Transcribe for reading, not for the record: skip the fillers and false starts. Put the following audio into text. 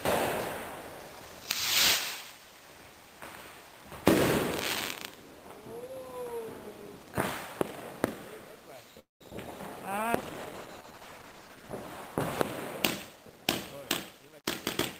(no speech)